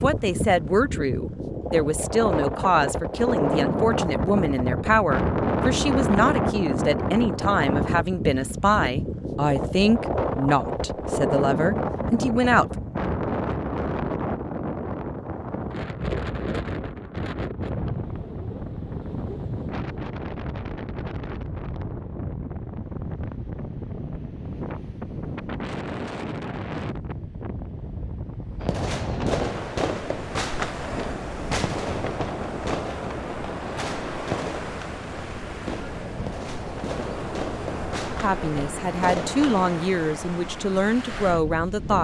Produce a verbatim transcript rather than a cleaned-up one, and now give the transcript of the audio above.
what they said were true, there was still no cause for killing the unfortunate woman in their power, for she was not accused at any time of having been a spy. "I think not," said the lover, and he went out. Happiness had had two long years in which to learn to grow round the thought